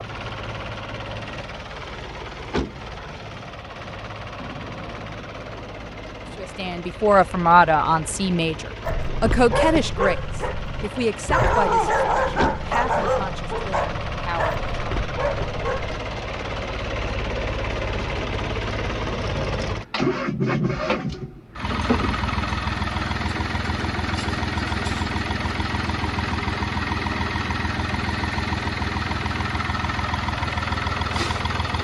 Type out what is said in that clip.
Stand before a fermata on C major, a coquettish grace. If we accept by this expression half unconscious power.